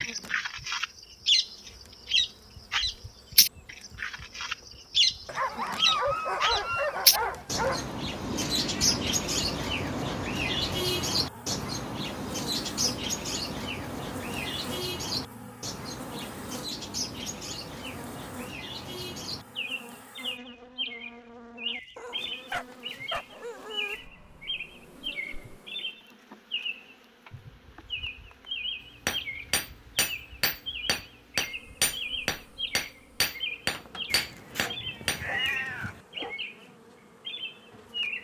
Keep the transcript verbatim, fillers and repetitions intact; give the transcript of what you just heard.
(no speech)